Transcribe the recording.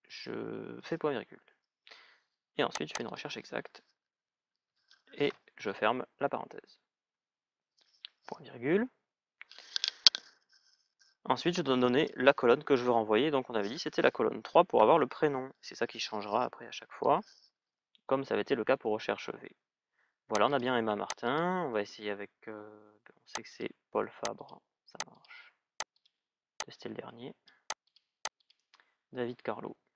je fais point virgule. Et ensuite je fais une recherche exacte et je ferme la parenthèse. Point virgule. Ensuite je dois donner la colonne que je veux renvoyer, donc on avait dit c'était la colonne 3 pour avoir le prénom. C'est ça qui changera après à chaque fois, comme ça avait été le cas pour recherche V. Voilà, on a bien Emma Martin, on va essayer avec, on sait que c'est Paul Fabre, ça marche. Tester le dernier. David Carlo.